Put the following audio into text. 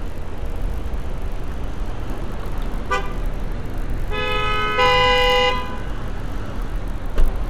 (no speech)